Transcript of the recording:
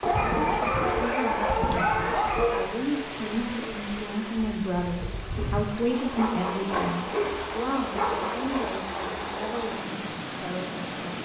I really think we don't even brother. He outweighted me every time. Wow, so tell me about your travel experience.